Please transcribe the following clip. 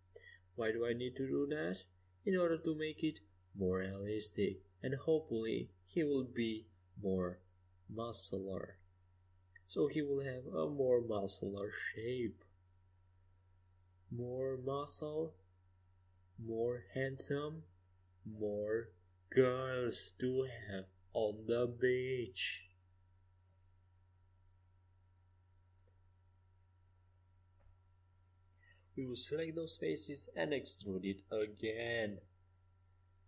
Why do I need to do that? In order to make it more realistic, and hopefully he will be more muscular. So he will have a more muscular shape. More muscle, more handsome, more girls to have on the beach. We will select those faces and extrude it again.